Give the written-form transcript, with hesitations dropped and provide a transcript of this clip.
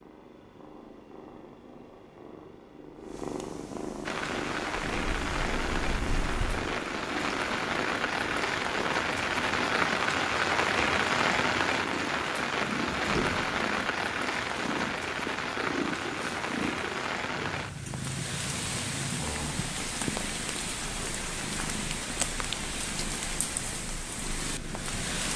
(no speech)